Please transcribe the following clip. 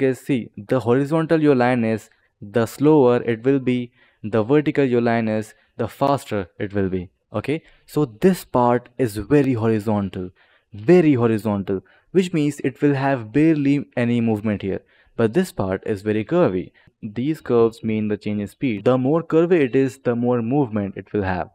Because see, the horizontal your line is, the slower it will be. The vertical your line is, the faster it will be. Okay, so this part is very horizontal, which means it will have barely any movement here. But this part is very curvy. These curves mean the change in speed. The more curvy it is, the more movement it will have.